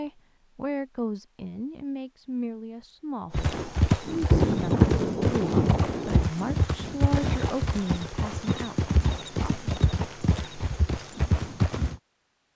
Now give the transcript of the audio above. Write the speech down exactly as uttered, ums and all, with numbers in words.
Where it goes in, it makes merely a small hole. You see nothing blue, but a much larger opening passing out.